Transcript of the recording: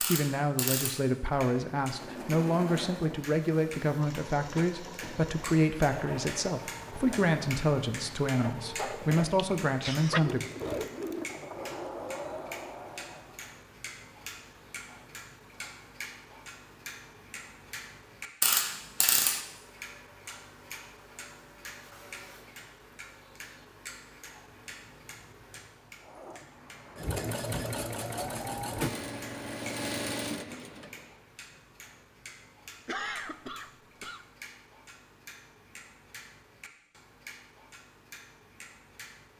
Even now, the legislative power is asked no longer simply to regulate the government of factories, but to create factories itself. If we grant intelligence to animals, we must also grant them in some degree.